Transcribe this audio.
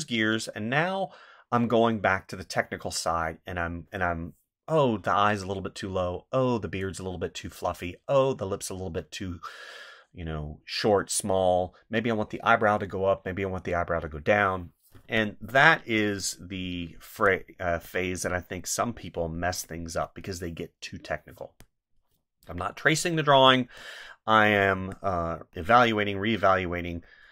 gears, and now I'm going back to the technical side, and I'm oh, the eye's a little bit too low. Oh, the beard's a little bit too fluffy. Oh, the lip's a little bit too, you know, short, small. Maybe I want the eyebrow to go up. Maybe I want the eyebrow to go down. And that is the phase that I think some people mess things up because they get too technical. I'm not tracing the drawing. I am evaluating, reevaluating